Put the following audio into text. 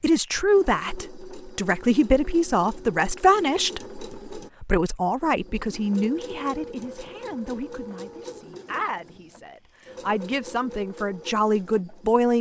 It is true that, directly he bit a piece off, the rest vanished. But it was all right, because he knew he had it in his hand, though he could neither see. "Add," he said, "I'd give something for a jolly good boiling